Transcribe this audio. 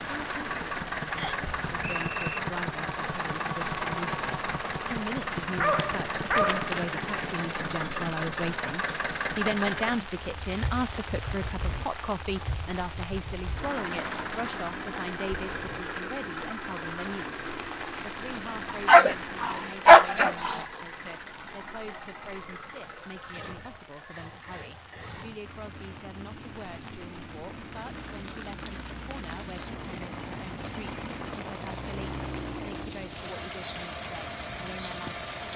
He then went down to the kitchen, asked the cook for a cup of hot coffee, and after hastily swallowing it, rushed off to find David, the cook, ready and tell them the news. The 3 half-frozen monkeys then made their way home as best they could. Their clothes had frozen stiff, making it impossible for them to hurry. Julia Crosby said not a word during the walk, but when she left them at the corner where she turned over to Oak Street, she said huskily, "Thank you both for what you did for me today. It made my life